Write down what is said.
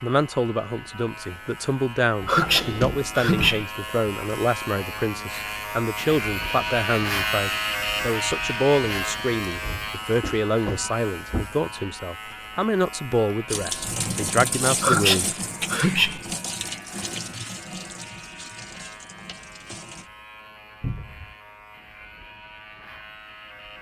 The man told about Humpty Dumpty, that tumbled down, notwithstanding came to the throne, and at last married the princess. And the children clapped their hands and cried. There was such a bawling and screaming, the fir tree alone was silent, and thought to himself, am I not to bawl with the rest? They dragged him out of the room.